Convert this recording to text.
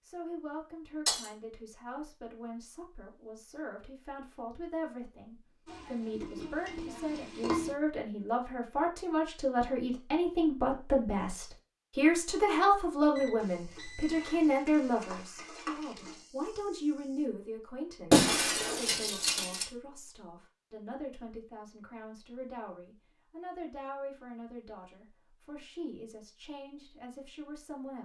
So he welcomed her kindly to his house, but when supper was served, he found fault with everything. The meat was burnt, he said, and ill served, and he loved her far too much to let her eat anything but the best. "Here's to the health of lovely women, Peterkin and their lovers." "Oh, why don't you renew the acquaintance?" said Dolokhov to Rostov. Another 20,000 crowns to her dowry, another dowry for another daughter, for she is as changed as if she were someone else.